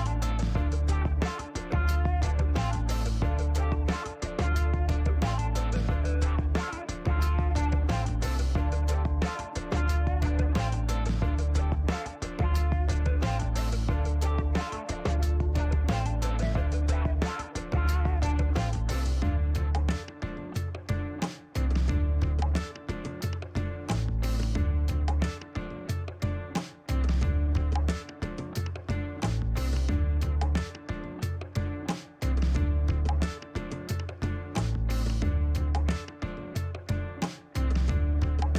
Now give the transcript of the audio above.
(no speech)